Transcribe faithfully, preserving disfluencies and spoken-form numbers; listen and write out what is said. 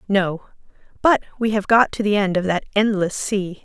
No, but we have got to the end of that endless sea.